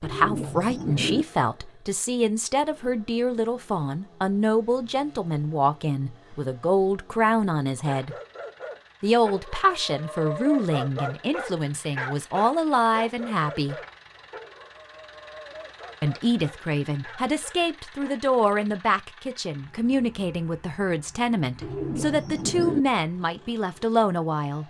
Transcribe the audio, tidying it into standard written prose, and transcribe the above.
But how frightened she felt to see, instead of her dear little fawn, a noble gentleman walk in with a gold crown on his head. The old passion for ruling and influencing was all alive and happy. And Edith Craven had escaped through the door in the back kitchen, communicating with the herd's tenement, so that the two men might be left alone a while.